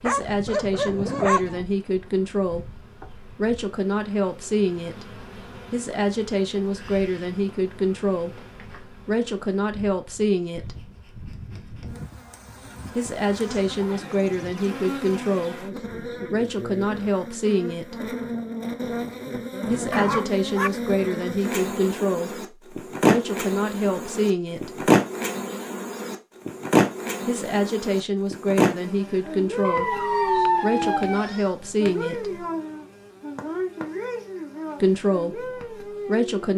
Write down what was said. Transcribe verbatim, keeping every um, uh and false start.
His agitation was greater than he could control. Rachel could not help seeing it. His agitation was greater than he could control. Rachel could not help seeing it. His agitation was greater than he could control. Rachel could not help seeing it. His agitation was greater than he could control. Rachel could not help seeing it. His agitation was greater than he could control. Rachel could not help seeing it. Control. Rachel could